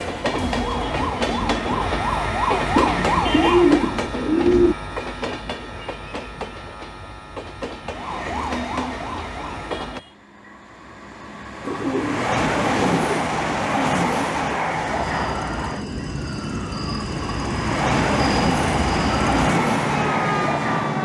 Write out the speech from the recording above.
(no speech)